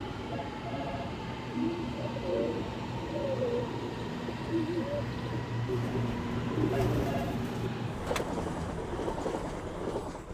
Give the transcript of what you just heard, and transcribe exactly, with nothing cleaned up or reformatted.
(no speech)